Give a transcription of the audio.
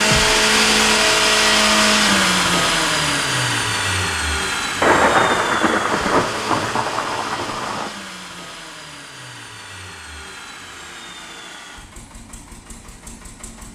(no speech)